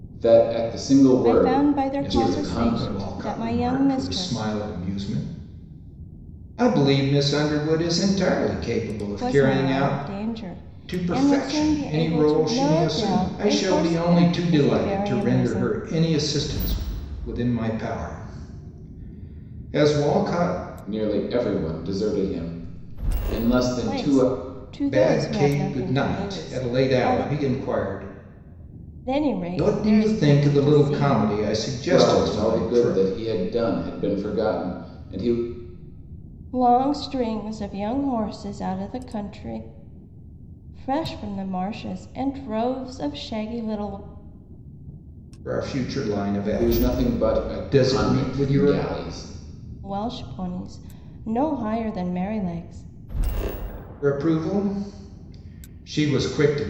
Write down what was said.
That at the single word, I found by their conversation that my young mistress, with a smile of amusement, I believe Miss Underwood is entirely capable of carrying out to perfection any role she may assume. I shall be only too delighted to render her any assistance within my power. As Walcott, nearly everyone deserted him. In less than 2 bad Kate good night at a late hour, he inquired, at any rate, what do you think of the little comedy I suggested? Well, all the good that he had done had been forgotten, and he... Long strings of young horses out of the country, fresh from the marshes, and droves of shaggy little... For our future line of action. There's nothing but a dozen with your galleys. Welsh ponies, no higher than Merrylegs. Her approval? She was quick to